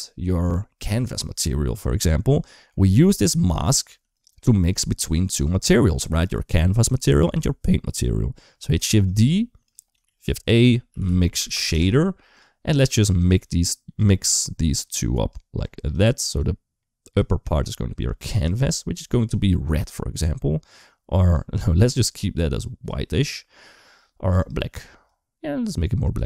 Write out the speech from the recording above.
your canvas material, for example, we use this mask to mix between two materials, right? Your canvas material and your paint material. So hit Shift D, Shift A, mix shader, and let's just mix these two up like that. So the upper part is going to be our canvas, which is going to be red, for example, or no, let's just keep that as whitish or black. Yeah, let's make it more black.